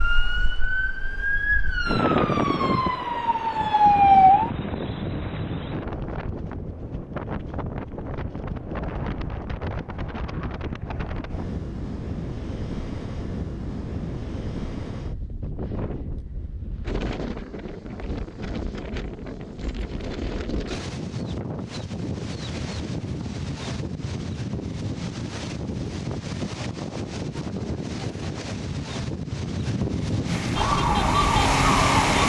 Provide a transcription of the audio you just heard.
(no speech)